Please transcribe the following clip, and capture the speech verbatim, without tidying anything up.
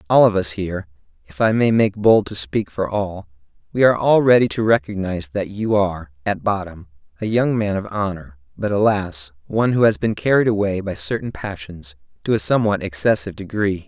All of us here, if I may make bold to speak for all, we are all ready to recognize that you are, at bottom, a young man of honor, but alas, one who has been carried away by certain passions to a somewhat excessive degree.